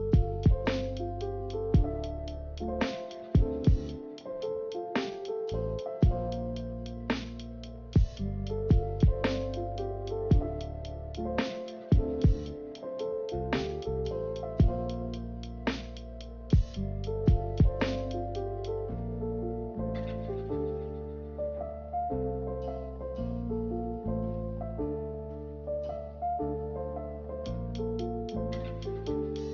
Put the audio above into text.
(no speech)